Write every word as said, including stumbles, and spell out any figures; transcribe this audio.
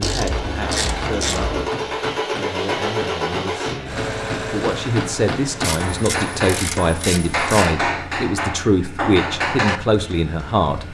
What she had said this time was not dictated by offended pride. It was the truth which, hidden closely in her heart,